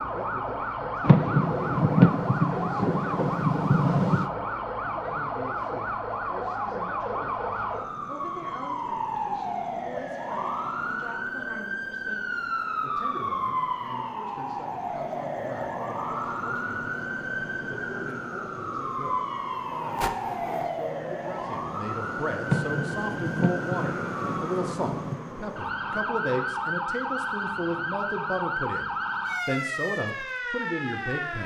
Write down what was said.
Soft and cold water, a little salt, pepper, a couple of eggs, and a tablespoonful of melted butter put in. Then sew it up, put it in your bake pan.